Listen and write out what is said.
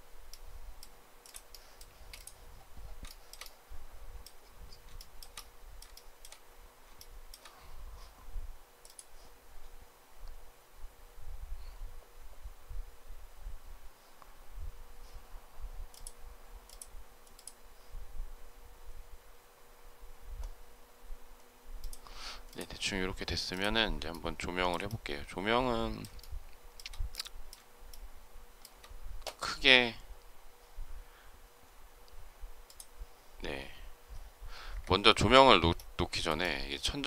네, 대충 이렇게 됐으면은 이제 한번 조명을 해볼게요. 조명은 크게, 네, 먼저 조명을 놓기 전에 천정